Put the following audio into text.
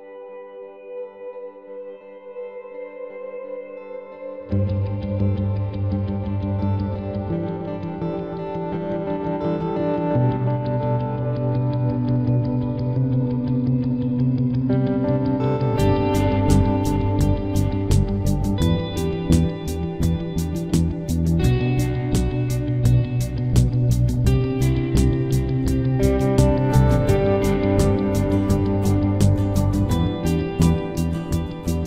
(no speech)